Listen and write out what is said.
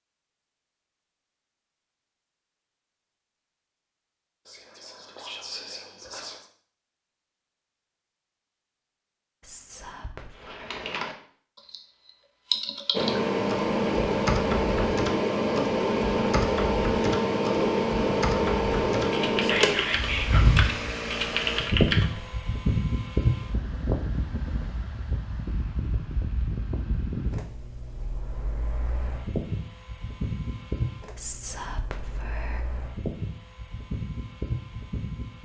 (no speech)